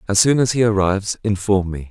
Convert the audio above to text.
As soon as he arrives, inform me.